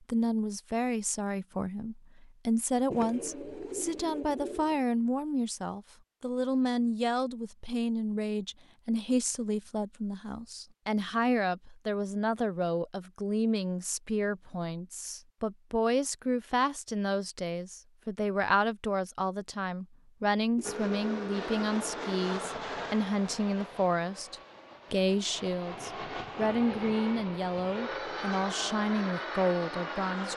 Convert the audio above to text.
The nun was very sorry for him, and said at once, "Sit down by the fire and warm yourself." The little man yelled with pain and rage, and hastily fled from the house. And higher up there was another row of gleaming spear points. But boys grew fast in those days, for they were out of doors all the time, running, swimming, leaping on skis, and hunting in the forest. Gay shields, red and green and yellow, and all shining with gold or bronze